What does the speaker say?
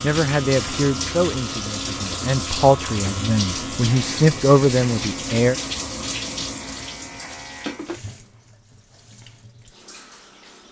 Never had they appeared so insignificant and paltry as then, when he sniffed over them with the air.